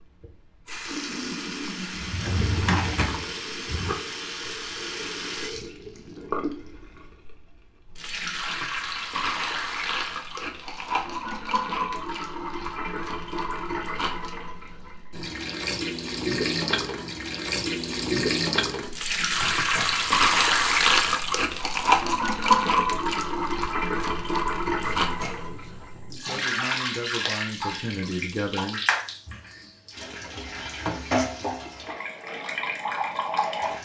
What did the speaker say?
Together.